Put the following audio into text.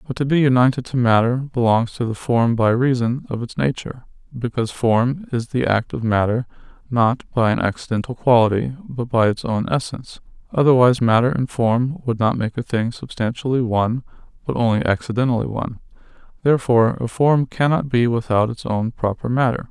But to be united to matter belongs to the form by reason of its nature, because form is the act of matter, not by an accidental quality, but by its own essence. Otherwise matter and form would not make a thing substantially one, but only accidentally one. Therefore, a form cannot be without its own proper matter.